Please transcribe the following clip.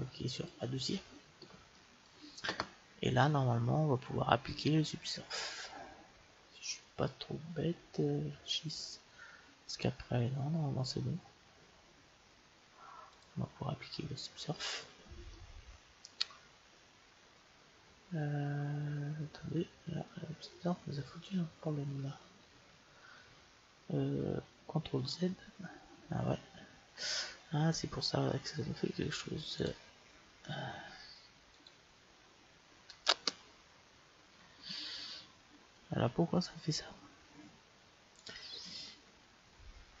Ok, sur adoucir. Et là, normalement, on va pouvoir appliquer le subsurf. Si je suis pas trop bête, parce qu'après, non, normalement c'est bon. On va pouvoir appliquer le subsurf. Attendez, là, le subsurf nous a foutu un problème là. CTRL Z. Ah ouais. Ah, c'est pour ça que ça nous fait quelque chose. Alors pourquoi ça fait ça?